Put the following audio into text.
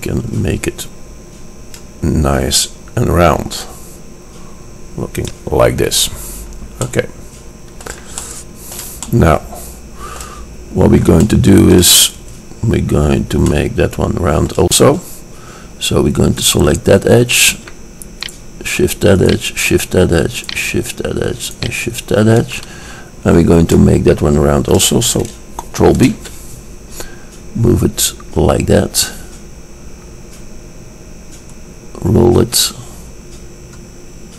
can make it nice and round, looking like this. Okay, now what we're going to do is we're going to make that one round also. So we're going to select that edge, shift that edge, shift that edge, shift that edge, and shift that edge, and we're going to make that one round also. So Control B, move it like that, roll it,